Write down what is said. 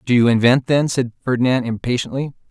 "Do you invent then?" said Ferdinand impatiently.